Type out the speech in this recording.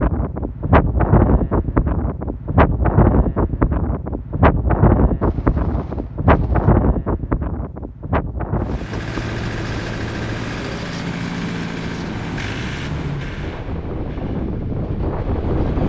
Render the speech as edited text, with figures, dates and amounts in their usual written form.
(no speech)